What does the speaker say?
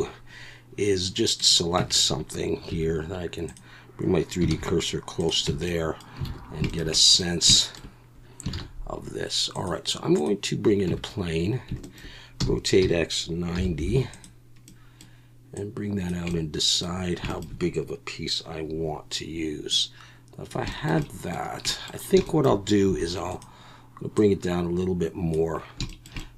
is just select something here that I can bring my 3D cursor close to there and get a sense of this. Alright, so I'm going to bring in a plane, rotate X 90, and bring that out and decide how big of a piece I want to use. If I had that, I think what I'll do is I'll bring it down a little bit more